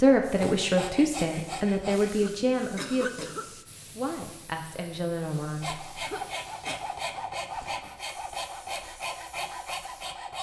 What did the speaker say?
observed that it was Shrove Tuesday and that there would be a jam of vehicles. Why? Asked Enjolras.